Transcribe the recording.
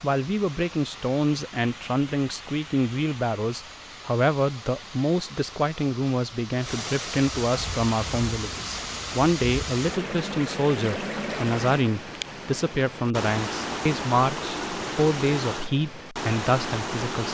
While we were breaking stones and trundling, squeaking wheelbarrows, however, the most disquieting rumors began to drift into us from our home villages. One day, a little Christian soldier, a Nazarene, disappeared from the ranks. 4 days march, 4 days of heat and dust and physical